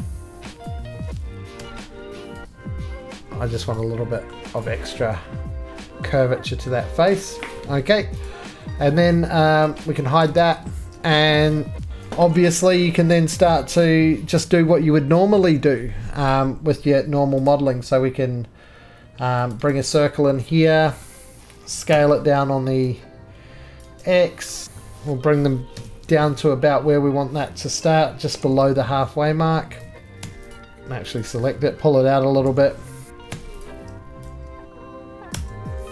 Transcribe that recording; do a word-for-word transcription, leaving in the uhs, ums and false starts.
I just want a little bit of extra curvature to that face. Okay, and then um, we can hide that, and obviously you can then start to just do what you would normally do um, with your normal modeling. So we can um, bring a circle in here, scale it down on the X, we'll bring them down to about where we want that to start, just below the halfway mark. Actually select it, pull it out a little bit.